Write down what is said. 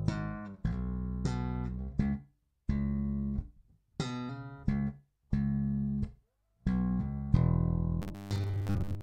(no speech)